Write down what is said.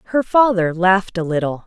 Her father laughed a little.